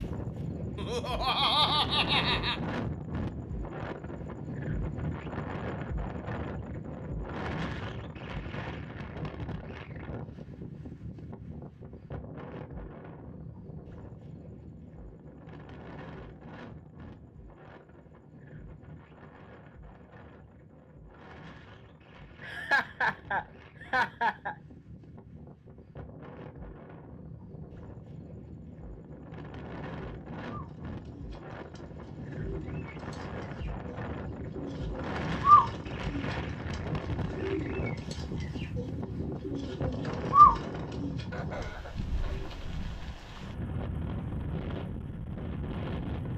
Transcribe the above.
(no speech)